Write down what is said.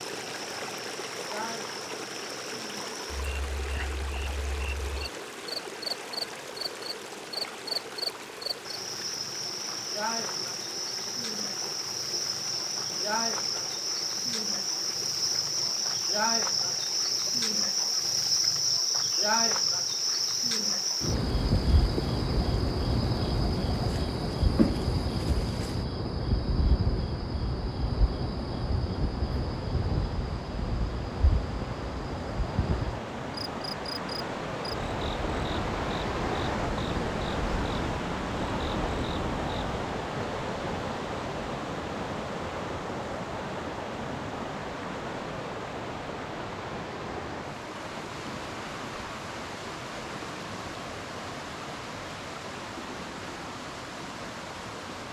(no speech)